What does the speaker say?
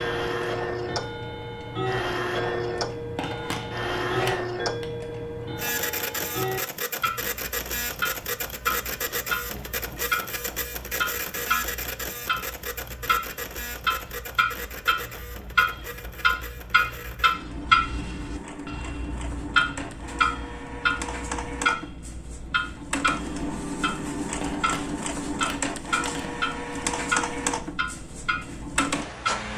(no speech)